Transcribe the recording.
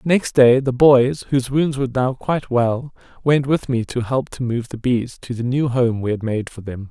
Next day the boys, whose wounds were now quite well, went with me to help to move the bees to the new home we had made for them.